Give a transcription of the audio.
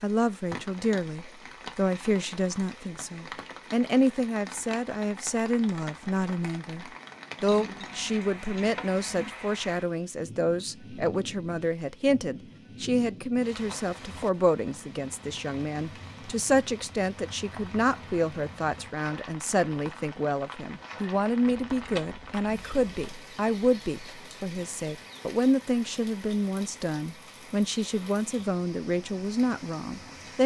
I love Rachel dearly, though I fear she does not think so. And anything I have said in love, not in anger. Though she would permit no such foreshadowings as those at which her mother had hinted, she had committed herself to forebodings against this young man, to such extent that she could not wheel her thoughts round and suddenly think well of him. He wanted me to be good, and I could be, I would be, for his sake. But when the thing should have been once done, when she should once have owned that Rachel was not wrong, then